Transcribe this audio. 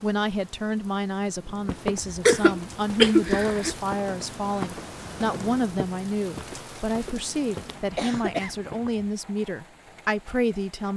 When I had turned mine eyes upon the faces of some, on whom the dolorous fire is falling, not one of them I knew, but I perceived that him I answered only in this metre: I pray thee tell